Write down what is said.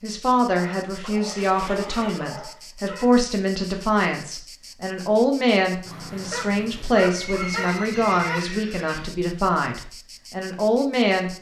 His father had refused the offered atonement, had forced him into defiance, and an old man in a strange place with his memory gone was weak enough to be defied. And an old man